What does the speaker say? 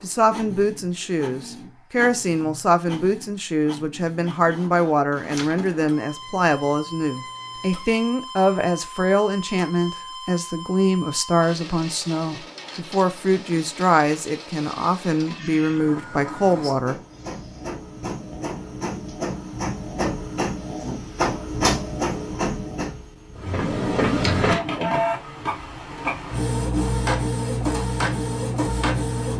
To soften boots and shoes. Kerosene will soften boots and shoes which have been hardened by water and render them as pliable as new. A thing of as frail enchantment as the gleam of stars upon snow. Before fruit juice dries, it can often be removed by cold water.